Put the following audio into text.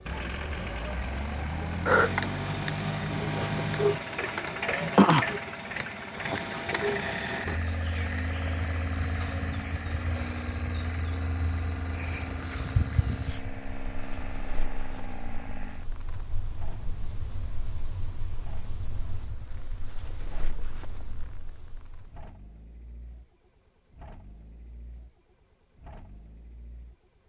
(no speech)